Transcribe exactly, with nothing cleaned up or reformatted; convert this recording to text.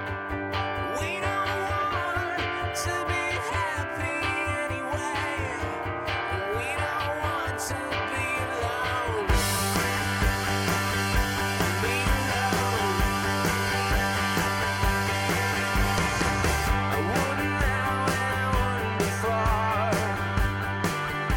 (no speech)